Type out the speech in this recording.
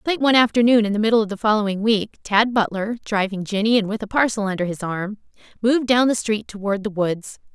Late one afternoon in the middle of the following week, Tad Butler, driving Ginny and with a parcel under his arm, moved down the street toward the woods.